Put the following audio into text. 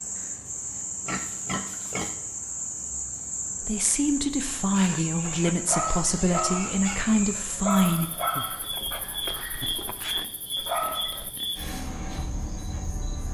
They seem to defy the old limits of possibility in a kind of fine.